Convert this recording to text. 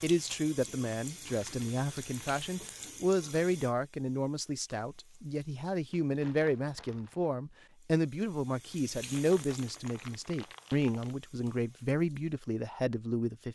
It is true that the man, dressed in the African fashion, was very dark and enormously stout, yet he had a human and very masculine form, and the beautiful Marquise had no business to make a mistake. The ring on which was engraved very beautifully the head of Louis XV.